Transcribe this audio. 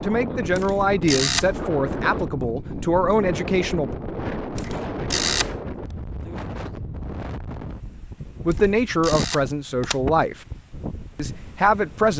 to make the general ideas set forth applicable to our own educational. With the nature of present social life. Have at present